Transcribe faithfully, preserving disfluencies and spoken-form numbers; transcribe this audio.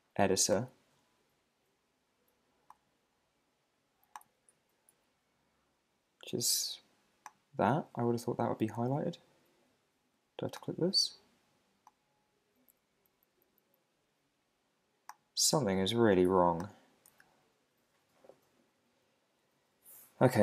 editor. Which is that. I would have thought that would be highlighted. Do I have to click this? Something is really wrong.